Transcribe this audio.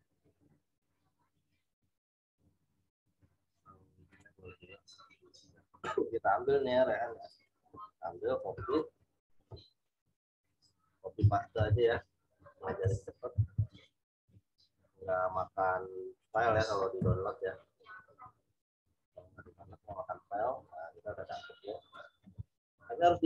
Kita ambil nih ya, ambil copy paste aja ya, ngajarin cepet, nggak makan file ya kalau di download ya. Kalau nggak di download mau makan file, nah kita udah dapat ya. Tapi harus